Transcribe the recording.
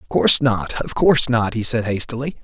"Of course not, he said hastily.